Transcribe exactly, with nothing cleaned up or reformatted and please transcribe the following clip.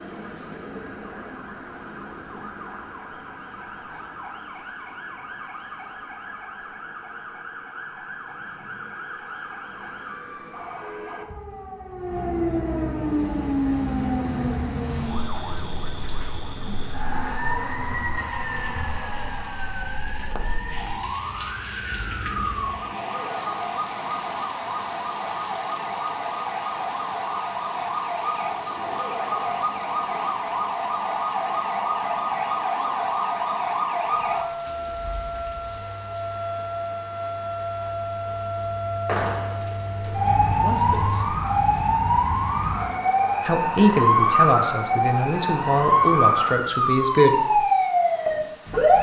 How eagerly we tell ourselves that in a little while all our strokes will be as good.